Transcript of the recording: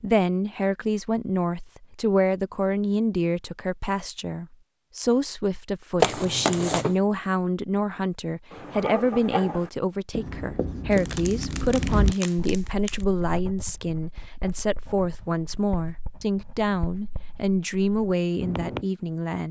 Then Heracles went north to where the Coryneian deer took her pasture. So swift of foot was she that no hound nor hunter had ever been able to overtake her. Heracles put upon him the impenetrable lion's skin and set forth once more, sink down and dream away in that evening land.